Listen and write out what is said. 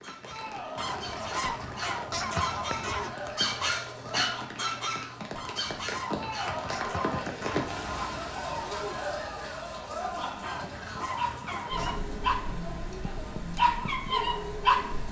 (no speech)